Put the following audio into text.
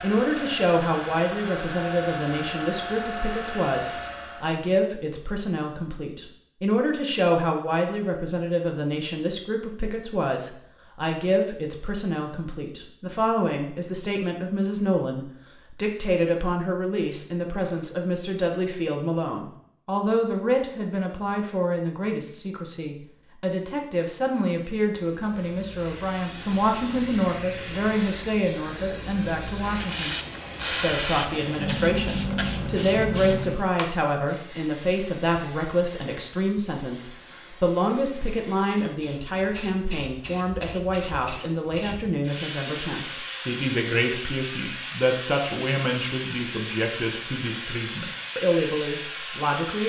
In order to show how widely representative of the nation this group of pickets was, I give its personnel complete. In order to show how widely representative of the nation this group of pickets was, I give its personnel complete. The following is the statement of Mrs. Nolan, dictated upon her release in the presence of Mr. Dudley Field Malone. Although the writ had been applied for in the greatest secrecy, a detective suddenly appeared to accompany Mr. O'Brien from Washington to Norfolk during his stay in Norfolk and back to Washington. So thought the administration. To their great surprise, however, in the face of that reckless and extreme sentence, the longest picket line of the entire campaign formed at the White House in the late afternoon of November 10th. It is a great pity that such women should be subjected to this treatment. Illegally, logically,